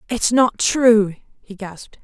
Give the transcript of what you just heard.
"It's not true," he gasped.